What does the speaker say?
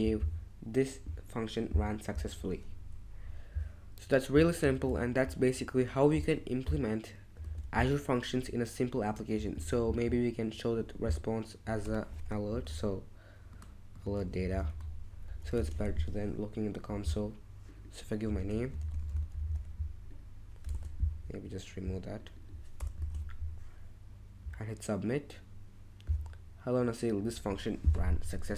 this function ran successfully. So that's really simple, and that's basically how we can implement Azure Functions in a simple application. So maybe we can show that response as an alert. So alert data. So it's better than looking at the console. So if I give my name, maybe just remove that and hit submit, I want to say this function ran successfully.